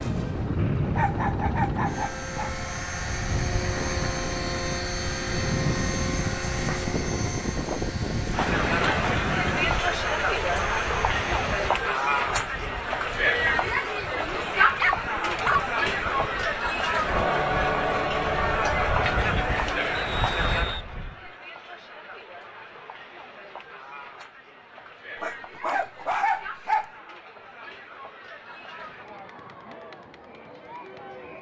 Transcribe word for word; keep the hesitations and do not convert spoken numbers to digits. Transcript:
(no speech)